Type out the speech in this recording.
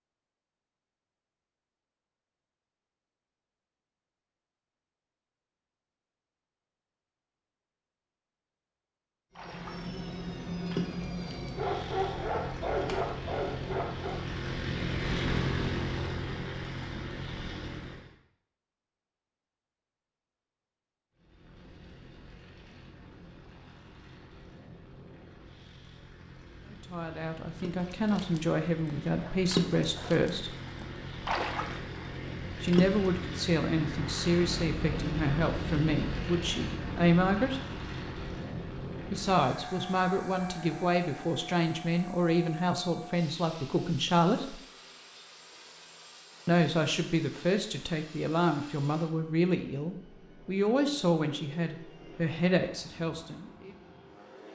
Tired out. I think I cannot enjoy heaven without a piece of rest first. She never would conceal anything seriously affecting her health from me, would she? Eh, Margaret? Besides, was Margaret one to give way before strange men, or even household friends like the cook and Charlotte? Knows I should be the first to take the alarm if your mother were really ill. We always saw when she had her headaches at Helston.